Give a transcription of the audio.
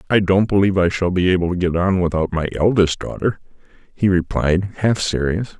"I don't believe I shall be able to get on without my eldest daughter," he replied, half serious.